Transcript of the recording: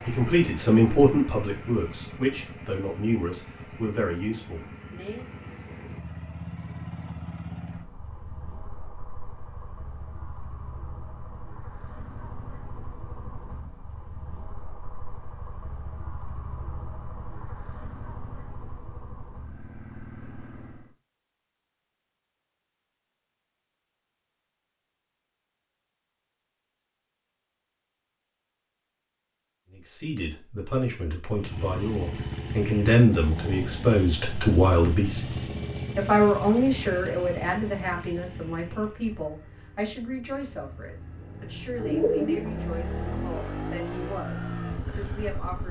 He completed some important public works, which, though not numerous, were very useful. He exceeded the punishment appointed by law, and condemned them to be exposed to wild beasts. If I were only sure it would add to the happiness of my poor people, I should rejoice over it. But surely we may rejoice in the hope that he was, since we have offered